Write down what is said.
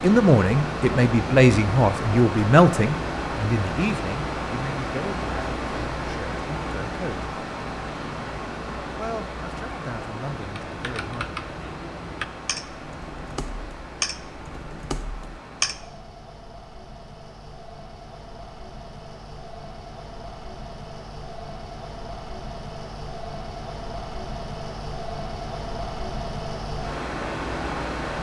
In the morning, it may be blazing hot and you'll be melting, and in the evening, you may be very bad shirt and fur coat. Well, I've travelled down from London into the very heart of it.